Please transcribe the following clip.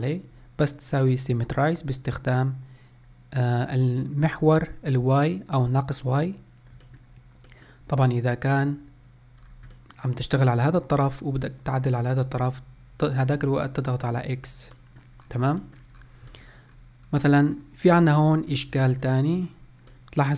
بس تساوي سيمترايز باستخدام المحور الواي أو ناقص واي. طبعا إذا كان عم تشتغل على هذا الطرف وبدك تعدل على هذا الطرف هذاك الوقت تضغط على إكس. تمام. مثلا في عنا هون إشكال تاني، تلاحظ